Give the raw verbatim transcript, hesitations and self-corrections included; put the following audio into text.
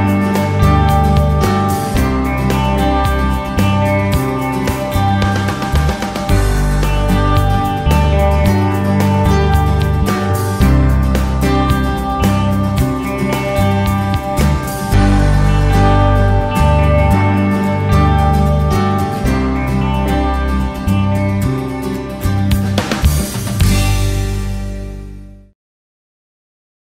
(no speech)